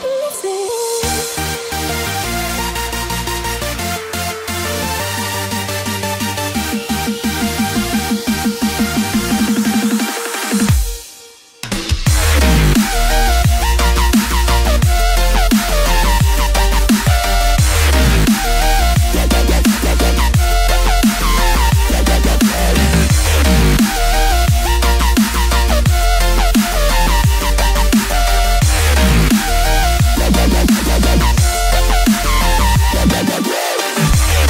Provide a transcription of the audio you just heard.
(no speech)